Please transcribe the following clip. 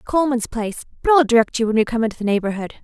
Coleman's place, but I'll direct you when we come into the neighborhood.